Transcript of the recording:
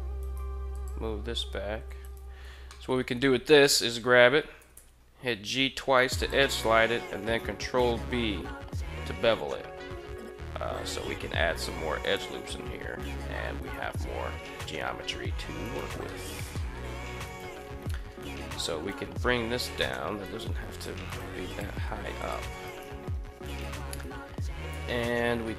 Move this back. So what we can do with this is grab it, hit G twice to edge slide it, and then Control B to bevel it. So we can add some more edge loops in here, and we have more geometry to work with. So we can bring this down. That doesn't have to be that high up. And we